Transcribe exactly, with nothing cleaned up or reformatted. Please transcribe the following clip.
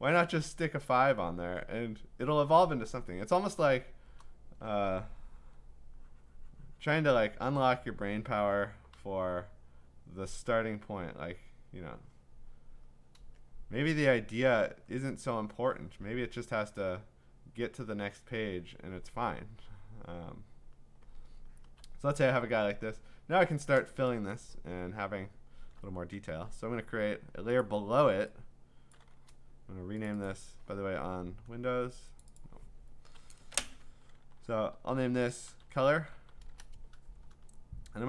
Why not just stick a five on there and it'll evolve into something? It's almost like uh, trying to like unlock your brain power for the starting point. Like, you know, maybe the idea isn't so important. Maybe it just has to get to the next page and it's fine. Um, so let's say I have a guy like this. Now I can start filling this and having a little more detail. So I'm going to create a layer below it. I'm going to rename this, by the way, on Windows. So I'll name this color.